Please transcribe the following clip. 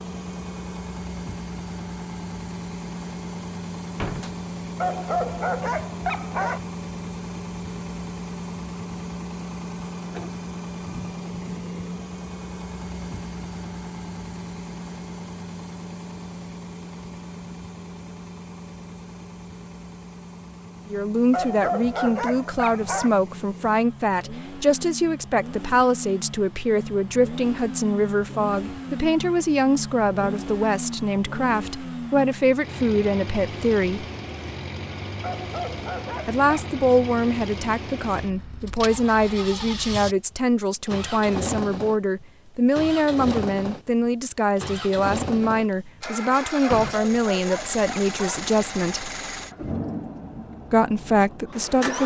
You're loomed through that reeking blue cloud of smoke from frying fat, just as you expect the Palisades to appear through a drifting Hudson River fog. The painter was a young scrub out of the West named Kraft, who had a favorite food and a pet theory. At last the bollworm had attacked the cotton, the poison ivy was reaching out its tendrils to entwine the summer border. The millionaire lumberman, thinly disguised as the Alaskan miner, was about to engulf our Millie and upset nature's adjustment. Got in fact that the start of